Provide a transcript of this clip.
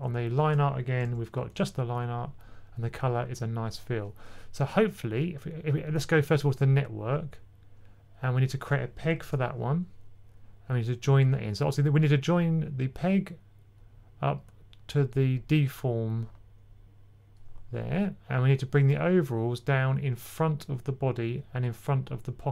On the line art again, we've got just the line art, and the color is a nice feel. So hopefully, let's go first of all to the network, and we need to create a peg for that one, and we need to join that in. So obviously we need to join the peg up to the deform there, and we need to bring the overalls down in front of the body and in front of the pocket.